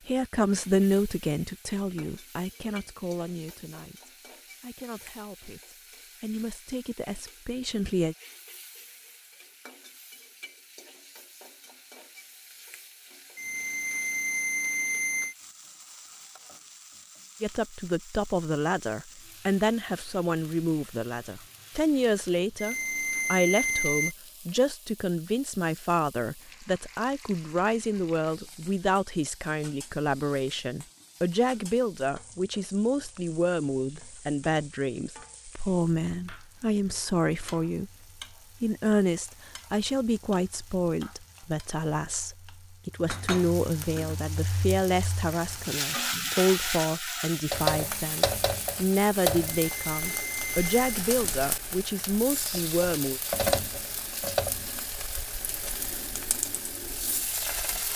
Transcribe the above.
Here comes the note again to tell you I cannot call on you tonight. I cannot help it, and you must take it as patiently as get up to the top of the ladder and then have someone remove the ladder. 10 years later, I left home just to convince my father that I could rise in the world without his kindly collaboration. A jag builder, which is mostly wormwood and bad dreams. Poor man, I am sorry for you. In earnest, I shall be quite spoiled. But alas, it was to no avail that the fearless Tarasconers called for and defied them. Never did they come. A jag builder, which is mostly wormwood.